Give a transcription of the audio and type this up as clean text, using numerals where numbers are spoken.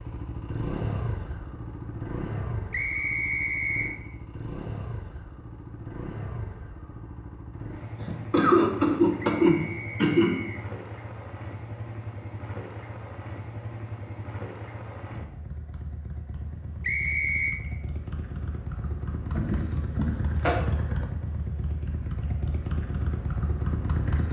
(no speech)